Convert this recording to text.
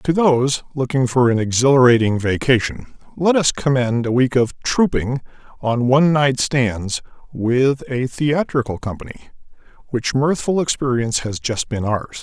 To those looking for an exhilarating vacation, let us commend a week of trooping on one-night stands with a theatrical company, which mirthful experience has just been ours.